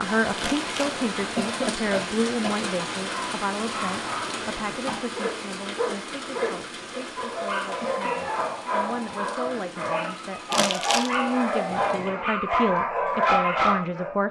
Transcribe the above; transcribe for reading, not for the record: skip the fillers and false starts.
her a pink silk handkerchief, a pair of blue and white vases, a bottle of scent, a packet of Christmas candles, and a stick of soap, shaped this way like a candle, and one that was so like an orange that almost anyone given it to would have tried to peel it, if they liked oranges, of course.